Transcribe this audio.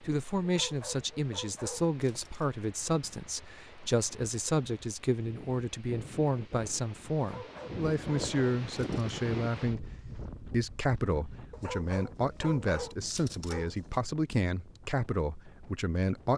To the formation of such images the soul gives part of its substance, just as a subject is given in order to be informed by some form. Life, monsieur, said Planchet, laughing, is capital, which a man ought to invest as sensibly as he possibly can. Capital, which a man ought